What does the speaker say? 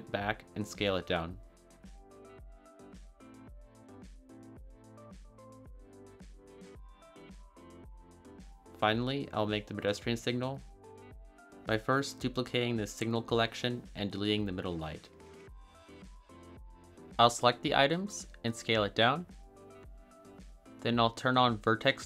it back and scale it down. Finally, I'll make the pedestrian signal by first duplicating the signal collection and deleting the middle light. I'll select the items and scale it down. Then I'll turn on vertex